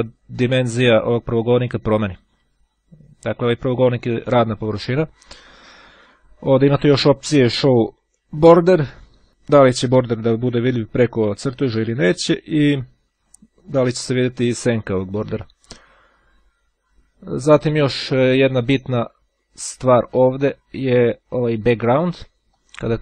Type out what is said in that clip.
dimenzija ovog pravogovornika promeni. Dakle, ovaj pravogovornik je radna površina. Ovdje imate još opcije show border, da li će border da bude vidljiv preko crteža ili neće, i da li će se vidjeti i senka ovog bordera. Zatim još jedna bitna stvar ovdje je ovaj background. Kada